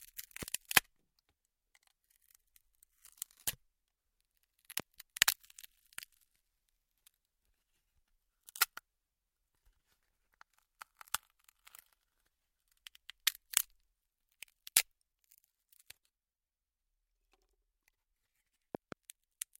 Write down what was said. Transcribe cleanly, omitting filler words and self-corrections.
(no speech)